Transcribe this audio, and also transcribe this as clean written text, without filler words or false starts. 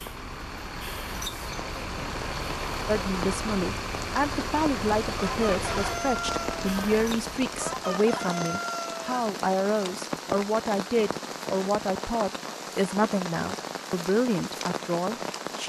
Suddenly dismally, and the pallid light of the hills was stretched in weary streaks away from me. How I arose, or what I did, or what I thought, is nothing now. So brilliant, after all,